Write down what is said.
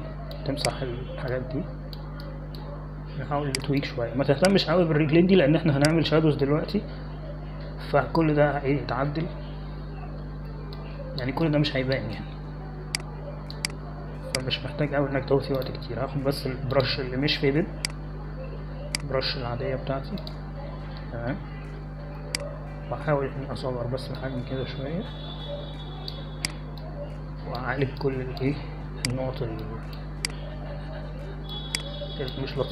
تمسح الحاجات دي، نحاول نتويك شويه. ما تهتمش قوي بالرجلين دي لان احنا هنعمل شادوز دلوقتي، فكل ده هيتعدل يعني، كل ده مش هيبان يعني، فمش محتاج قوي انك تاخد فيه وقت كتير. هاخد بس البرش اللي مش فيدد، البرش العاديه بتاعتي تمام، واحاول اني اصغر بس الحجم كده شويه، واعالج كل الايه النقط اللي مش لطيفه.